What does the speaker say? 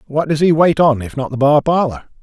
What does he wait on if not the bar parlour?